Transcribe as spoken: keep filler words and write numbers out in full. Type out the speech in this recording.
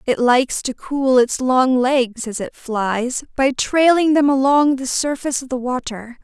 It likes to cool its long legs as it flies by trailing them along the surface of the water.